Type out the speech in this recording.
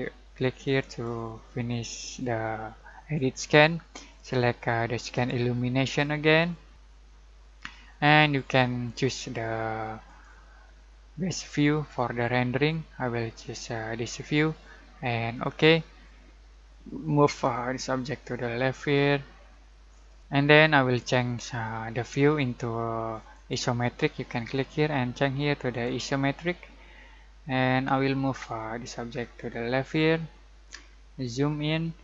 click here to finish the edit scan. Select the scan illumination again, and you can choose the best view for the rendering. I will choose this view, and okay, move this object to the left here, and then I will change the view into isometric. You can click here and change here to the isometric, and I will move this object to the left here, zoom in,